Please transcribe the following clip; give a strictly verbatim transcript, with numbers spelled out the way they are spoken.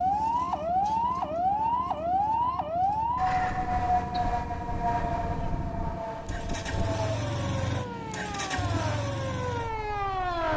(no speech)